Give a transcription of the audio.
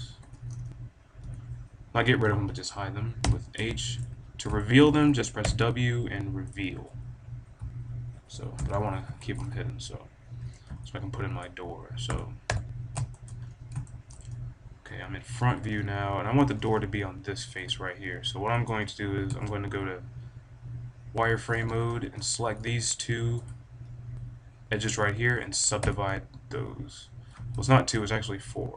Not get rid of them, but just hide them with H. To reveal them, just press W and reveal. So, but I want to keep them hidden, so I can put in my door. So, okay, I'm in front view now, and I want the door to be on this face right here. So what I'm going to do is I'm going to go to wireframe mode and select these two edges right here and subdivide those. Well, it's not 2, it's actually 4.